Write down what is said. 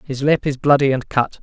His lip is bloody and cut.